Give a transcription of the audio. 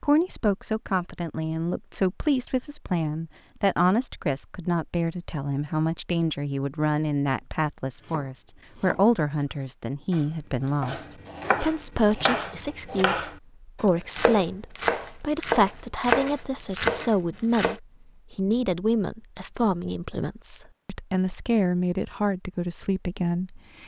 Corny spoke so confidently and looked so pleased with his plan that honest Chris could not bear to tell him how much danger he would run in that pathless forest where older hunters than he had been lost. Hence purchase is excused, or explained, by the fact that having a desert to sow with men, he needed women as farming implements. And the scare made it hard to go to sleep again.